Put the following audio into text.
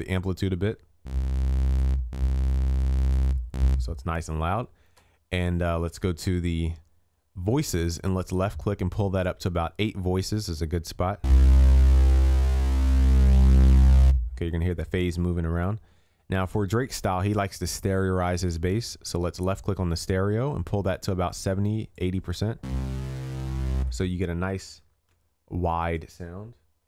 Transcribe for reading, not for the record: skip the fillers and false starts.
the amplitude a bit, so it's nice and loud. And let's go to the voices and let's left click and pull that up to about 8 voices is a good spot. Okay, you're gonna hear the phase moving around. Now for Drake's style, he likes to stereoize his bass. So let's left click on the stereo and pull that to about 70-80%. So you get a nice wide sound.